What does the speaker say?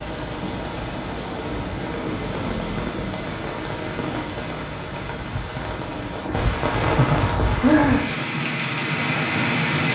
(no speech)